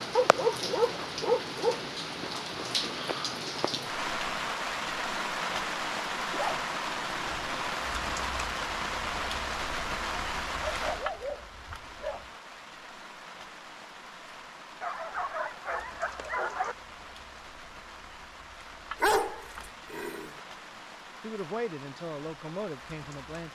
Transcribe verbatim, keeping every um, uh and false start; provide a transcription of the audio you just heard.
He would have waited until a locomotive came from Atlanta.